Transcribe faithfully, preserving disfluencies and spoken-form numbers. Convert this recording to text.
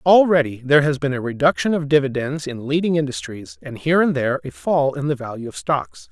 Already, there has been a reduction of dividends in leading industries and here and there a fall in the value of stocks.